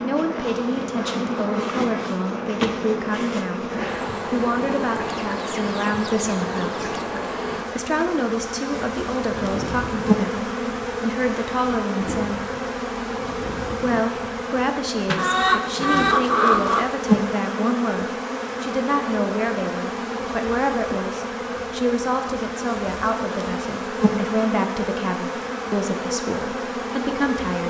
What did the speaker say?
No one paid any attention to the little colored girl, baby Blue Cotton Brown, who wandered about the paths and around the summer house. Estralla noticed two of the older girls talking together, and heard the taller one say, "Well, wherever she is, she needn't think we will ever take back one word." She did not know where they were, but wherever it was, she resolved to get Sylvia out of the vessel, and ran back to the cabin. The rules of the school had become tired.